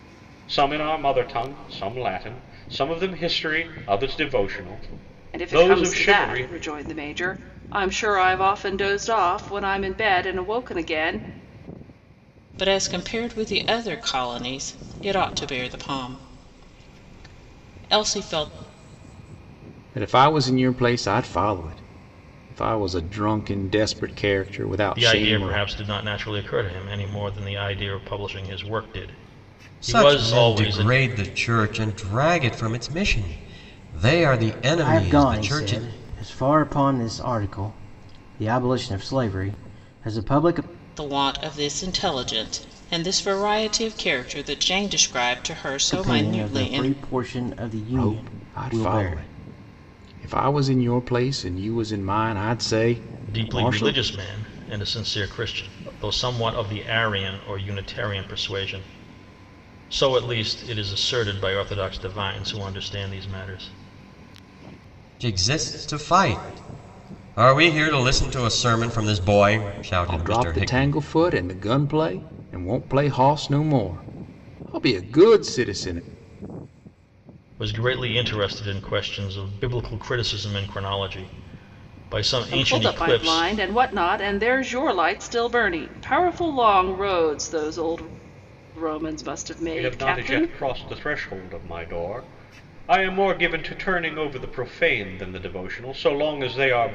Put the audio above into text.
Some in our mother tongue, some Latin, some of them history, others devotional. And if it comes to that, rejoined the Major, I'm sure I've often dozed off when I'm in bed and awoken again. But as compared with the other colonies, it ought to bear the palm. Elsie felt that if I was in your place, I'd follow it. If I was a drunken, desperate character without shame. The idea perhaps did not naturally occur to him any more than the idea of publishing his work did. Such men degrade the church and drag it from its mission. They are the enemies I have gone, the church. He said, as far upon this article, the abolition of slavery, as a public. The want of this intelligence and this variety of character that Jane described to her so minutely in free portion of the Union will bear it. If I was in your place and you was in mine, I'd say, deeply religious man and a sincere Christian, though somewhat of the Arian or Unitarian persuasion. So at least it is asserted by Orthodox divines who understand these matters. Exists to fight. Are we here to listen to a sermon from this boy? Shouted Mr. Hickman. I'll drop the tanglefoot and the gunplay and won't play hoss no more. I'll be a good citizen. Was greatly interested in questions of biblical criticism and chronology. By some ancient eclipse. Pulled up by blind and whatnot, and there's your light still burning. Powerful long roads those old Romans must have made, Captain. You have not as yet crossed the threshold of my door. I am more given to turning over the profane than the devotional, so long as they are